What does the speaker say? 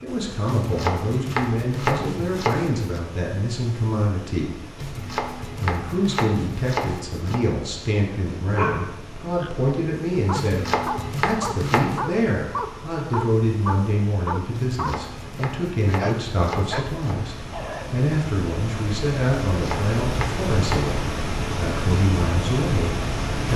It was comical how those two men puzzled their brains about that missing commodity. When Coonskin detected some meal stamped in the ground, Pod pointed at me and said, "That's the beef there." Pod devoted Monday morning to business and took in a light stock of supplies. And after lunch, we set out on the trail to Florence, about 20 miles away.